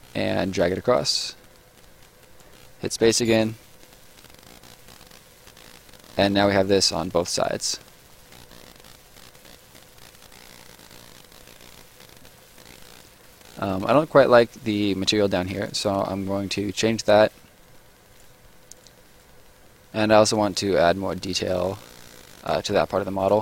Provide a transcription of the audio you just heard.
and drag it across. Hit space again. And now we have this on both sides. I don't quite like the material down here, so I'm going to change that. And I also want to add more detail to that part of the model.